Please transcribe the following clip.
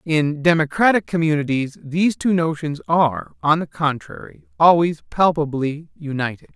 In democratic communities, these two notions are, on the contrary, always palpably united.